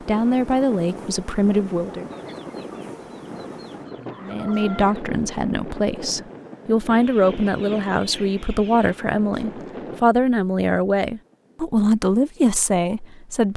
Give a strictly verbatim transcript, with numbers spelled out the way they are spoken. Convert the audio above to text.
Down there by the lake was a primitive wilderness. Man-made doctrines had no place. You'll find a rope in that little house where you put the water for Emily. Father and Emily are away. What will Aunt Olivia say? Said